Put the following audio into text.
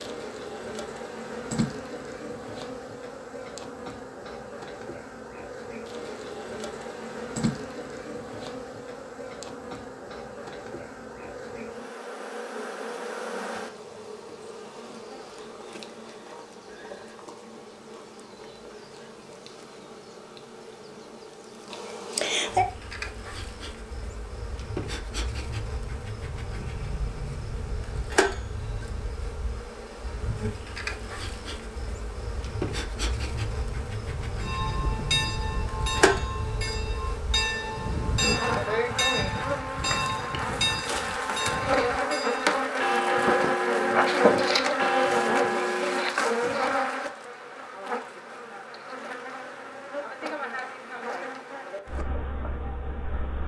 (no speech)